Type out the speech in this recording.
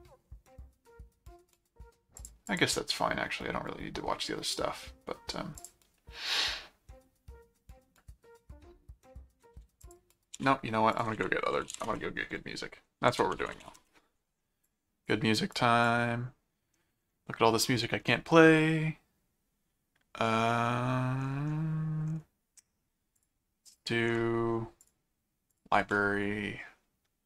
I guess that's fine, actually. I don't really need to watch the other stuff, but... No, you know what? I'm gonna go get good music. That's what we're doing now. Good music time. Look at all this music I can't play. Let's do library.